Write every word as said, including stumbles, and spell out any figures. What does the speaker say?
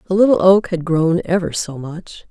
The little oak had grown ever so much.